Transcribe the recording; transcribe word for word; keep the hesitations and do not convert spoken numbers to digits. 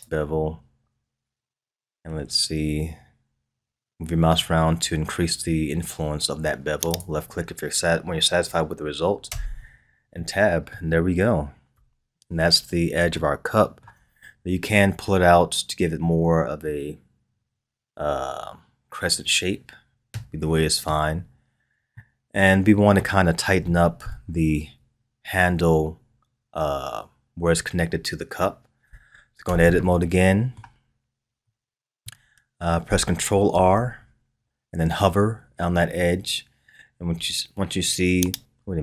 bevel. And let's see, move your mouse around to increase the influence of that bevel. Left click if you're sat when you're satisfied with the result, and tab, and there we go. And that's the edge of our cup. You can pull it out to give it more of a uh, crescent shape. Either way is fine. And we want to kind of tighten up the handle uh, where it's connected to the cup. So go into edit mode again. Uh, press Control R and then hover on that edge. And once you, once you see